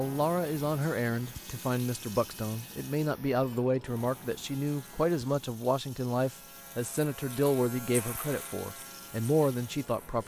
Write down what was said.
While Laura is on her errand to find Mr. Buckstone, it may not be out of the way to remark that she knew quite as much of Washington life as Senator Dilworthy gave her credit for, and more than she thought proper